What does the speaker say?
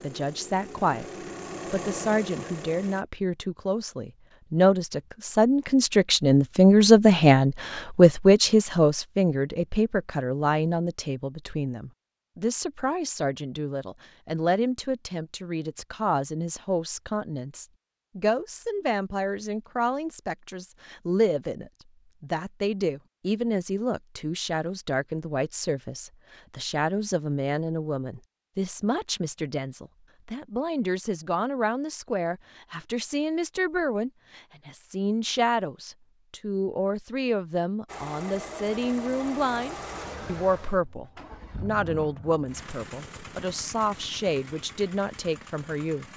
The judge sat quiet, but the sergeant, who dared not peer too closely, noticed a sudden constriction in the fingers of the hand with which his host fingered a paper cutter lying on the table between them. This surprised Sergeant Doolittle and led him to attempt to read its cause in his host's countenance. "Ghosts and vampires and crawling spectres live in it. That they do." Even as he looked, 2 shadows darkened the white surface, the shadows of a man and a woman. "This much, Mr. Denzil. That Blinders has gone around the square after seeing Mr. Berwin and has seen shadows, 2 or 3 of them on the sitting room blind." He wore purple, not an old woman's purple, but a soft shade which did not take from her youth.